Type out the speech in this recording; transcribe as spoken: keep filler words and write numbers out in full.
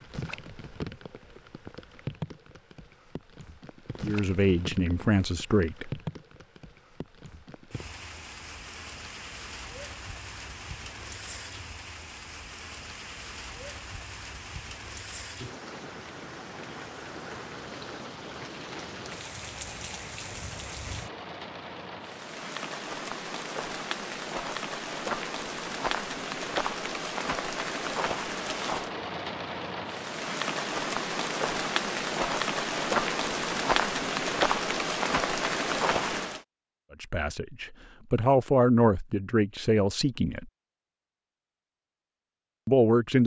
years of age named Francis Drake. Passage, but how far north did Drake sail seeking it? Bulwarks into